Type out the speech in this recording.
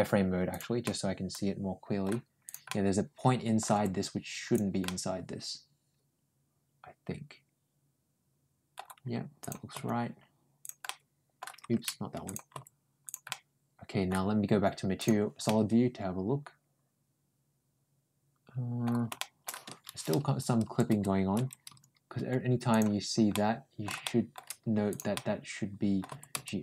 wireframe mode actually, just so I can see it more clearly. Yeah, there's a point inside this which shouldn't be inside this, I think. Yeah, that looks right. Oops, not that one. Okay, now let me go back to Material Solid View to have a look. Still got some clipping going on, because anytime you see that, you should note that that should be